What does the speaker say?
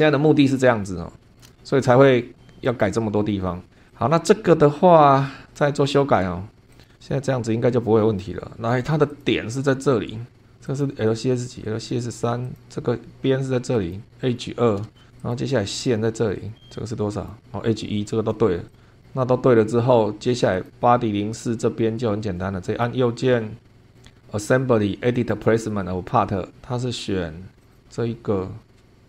现在的目的是这样子哦，所以才会要改这么多地方。好，那这个的话再做修改哦，现在这样子应该就不会有问题了。来，它的点是在这里，这是 LCS 几 ？LCS 3，这个边是在这里 ，H 2，然后接下来线在这里，这个是多少？哦 ，H 1，这个都对了。那都对了之后，接下来 body 04这边就很简单了，这按右键 Assembly Edit Placement of Part， 它是选这一个